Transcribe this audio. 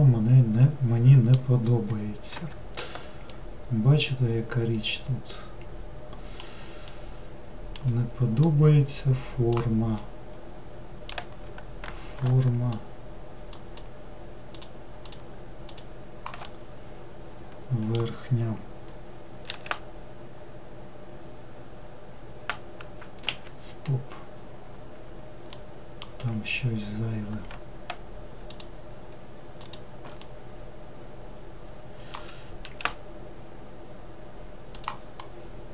Мені не подобається. Бачите, яка річ тут? Не подобається форма. Верхня. Стоп. Там щось зайве.